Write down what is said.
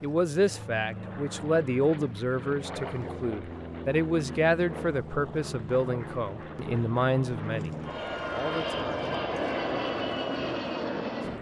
It was this fact which led the old observers to conclude that it was gathered for the purpose of building comb in the minds of many all the time.